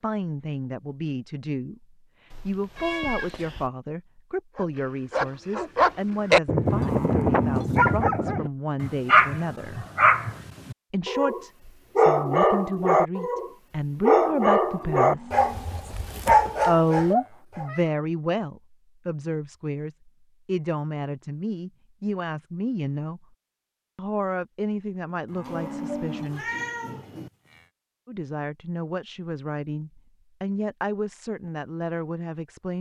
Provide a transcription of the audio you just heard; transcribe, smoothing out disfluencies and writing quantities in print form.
fine thing that will be to do. You will fall out with your father, cripple your resources, and one doesn't find 30,000 francs from one day to another. In short, sell nothing to Marguerite and bring her back to Paris. Oh, very well, observed Squares. It don't matter to me. You ask me, you know. Or of anything that might look like suspicion. Who desired to know what she was writing, and yet I was certain that letter would have explained